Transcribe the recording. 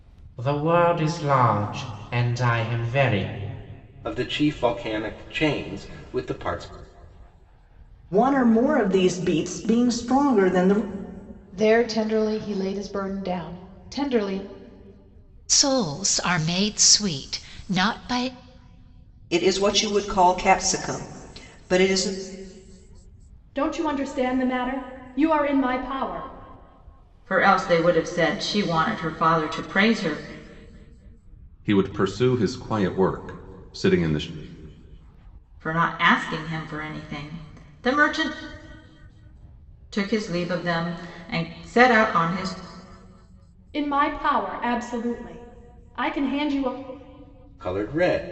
The world is large, and I am very of the chief volcanic chains with the parts. One or more of these beats being stronger than the... There tenderly he laid his burden down. Tenderly. Souls are made sweet, not by... It is what you would call capsicum, but it isn't... Don't you understand the matter? You are in my power. For else they would have said she wanted her father to praise her. He would pursue his quiet work, sitting in the... For not asking him for anything. The merchant took his leave of them and set out on his... In my power, absolutely. I can hand you a... Colored red.